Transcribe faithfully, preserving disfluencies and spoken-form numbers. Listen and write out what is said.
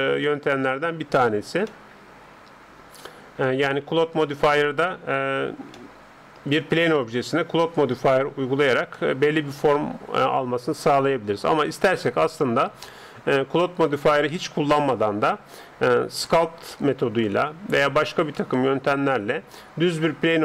yöntemlerden bir tanesi. Yani Cloud Modifier'da bir plane objesine Cloud Modifier uygulayarak belli bir form almasını sağlayabiliriz. Ama istersek aslında Cloud Modifier'ı hiç kullanmadan da Sculpt metoduyla veya başka bir takım yöntemlerle düz bir plane